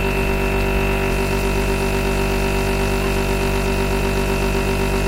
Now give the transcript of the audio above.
(no speech)